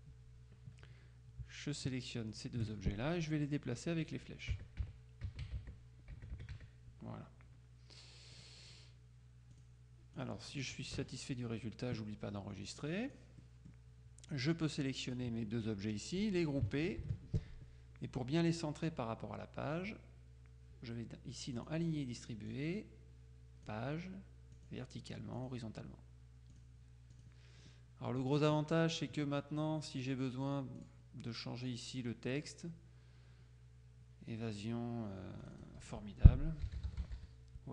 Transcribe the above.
Je sélectionne ces deux objets-là et je vais les déplacer avec les flèches. Voilà. Alors, si je suis satisfait du résultat, j'oublie pas d'enregistrer. Je peux sélectionner mes deux objets ici, les grouper. Et pour bien les centrer par rapport à la page, je vais ici dans Aligner et distribuer, page, verticalement, horizontalement. Alors le gros avantage, c'est que maintenant, si j'ai besoin de changer ici le texte, évasion formidable.